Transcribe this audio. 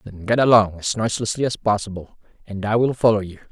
Then get along as noiselessly as possible, and I will follow you.